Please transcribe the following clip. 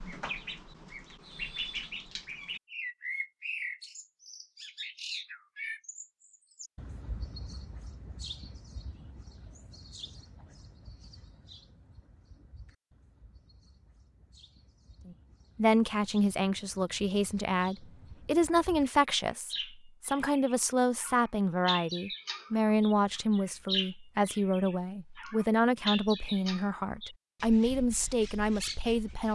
Then, catching his anxious look, she hastened to add, "It is nothing infectious. Some kind of a slow, sapping variety." Marion watched him wistfully as he rode away, with an unaccountable pain in her heart. "I made a mistake and I must pay the penalty."